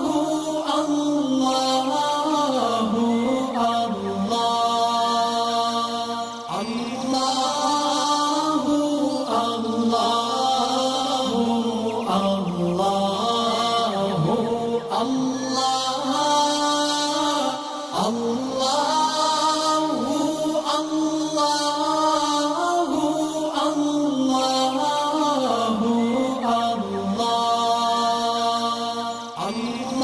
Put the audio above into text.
(no speech)